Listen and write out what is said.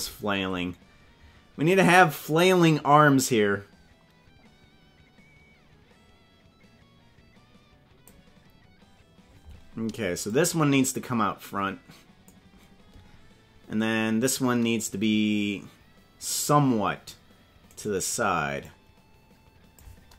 flailing. We need to have flailing arms here. Okay, so this one needs to come out front. And then this one needs to be somewhat to the side.